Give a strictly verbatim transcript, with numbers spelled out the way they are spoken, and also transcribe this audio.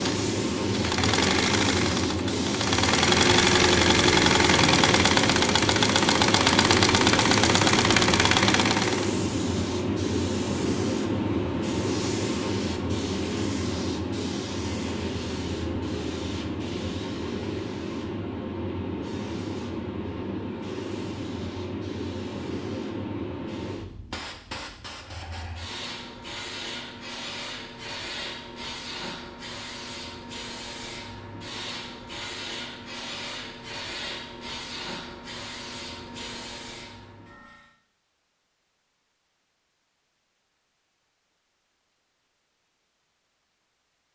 (no speech)